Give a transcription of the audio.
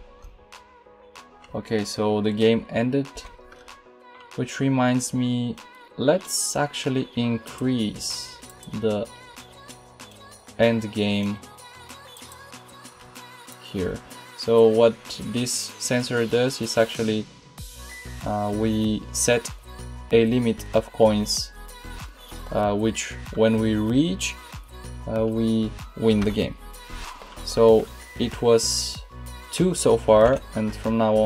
Okay, so the game ended, which reminds me, let's actually increase the end game here. So what this sensor does is actually we set a limit of coins, which when we reach, we win the game. So it was 2 so far, and from now